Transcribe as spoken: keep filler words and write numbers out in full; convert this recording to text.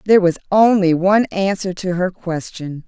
There was only one answer to her question.